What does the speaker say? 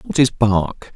What is bark?